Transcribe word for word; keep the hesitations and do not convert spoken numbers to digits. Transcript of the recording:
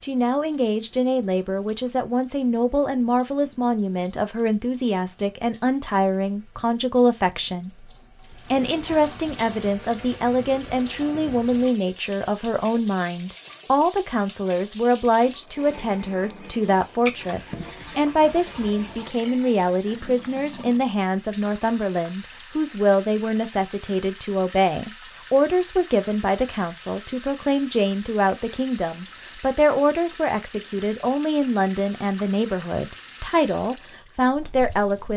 She now engaged in a labor which is at once a noble and marvelous monument of her enthusiastic and untiring conjugal affection, an interesting evidence of the elegant and truly womanly nature of her own mind. All the councillors were obliged to attend her to that fortress, and by this means became in reality prisoners in the hands of Northumberland, whose will they were necessitated to obey. Orders were given by the council to proclaim Jane throughout the kingdom, but their orders were executed only in London and the neighbourhood. Title found their eloquence